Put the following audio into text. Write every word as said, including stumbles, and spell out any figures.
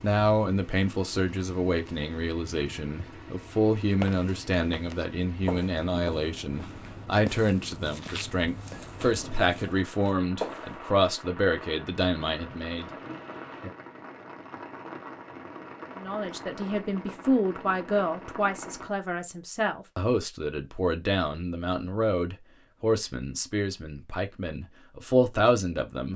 Now, in the painful surges of awakening realization, of full human understanding of that inhuman annihilation, I turned to them for strength. First Pack had reformed, had crossed the barricade the dynamite had made. Acknowledged that he had been befooled by a girl twice as clever as himself. A host that had poured down the mountain road, horsemen, spearsmen, pikemen, a full thousand of them,